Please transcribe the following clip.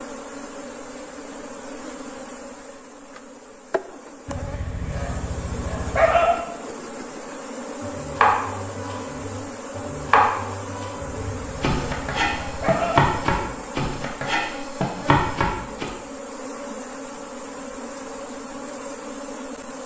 (no speech)